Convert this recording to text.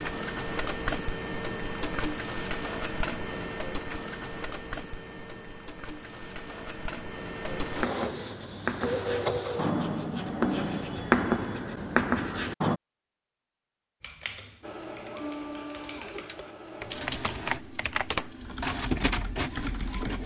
(no speech)